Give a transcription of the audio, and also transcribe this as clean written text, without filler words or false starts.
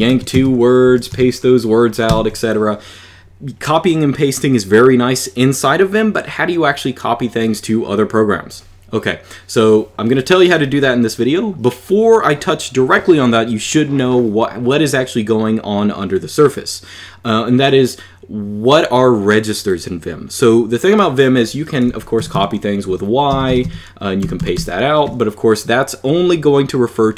yank 2 words, paste those words out, etc. Copying and pasting is very nice inside of Vim, but how do you actually copy things to other programs? Okay, so I'm going to tell you how to do that in this video. Before I touch directly on that, you should know what is actually going on under the surface. And that is, what are registers in Vim? So the thing about Vim is you can, of course, copy things with Y, and you can paste that out, but of course that's only going to refer